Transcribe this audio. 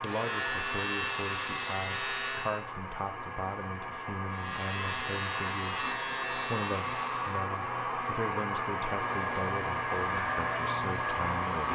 The largest were 30 or 40 feet high, carved from top to bottom into human and animal totem figures, one above another, with their limbs grotesquely doubled and folded, but just so tiny.